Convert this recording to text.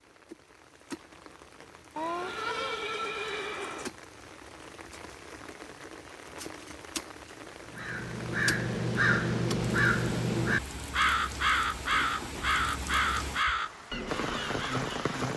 (no speech)